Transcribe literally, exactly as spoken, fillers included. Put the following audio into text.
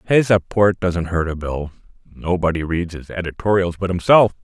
His support doesn't hurt a bill. Nobody reads his editorials but himself.